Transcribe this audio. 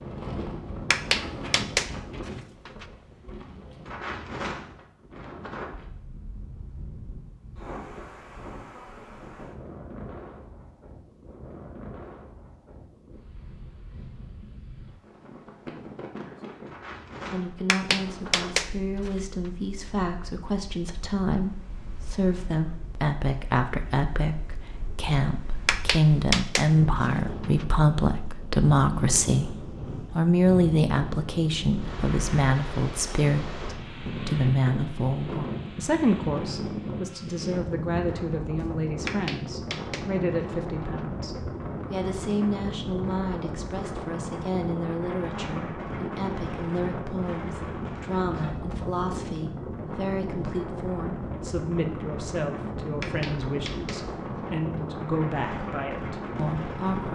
And you cannot answer by superior wisdom these facts or questions of time. Serve them. Epic after epic. Camp, kingdom, empire, republic, democracy, are merely the application of his manifold spirit to the manifold world. The second course was to deserve the gratitude of the young lady's friends, rated at £50. We had the same national mind expressed for us again in their literature, in epic and lyric poems, drama and philosophy, a very complete form. Submit yourself to your friends' wishes, and go back by it.